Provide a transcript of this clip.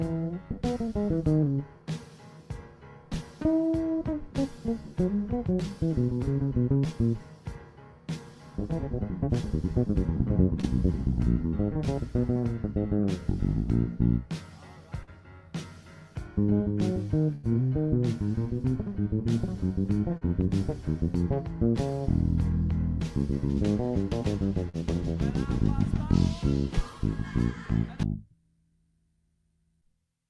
(no speech)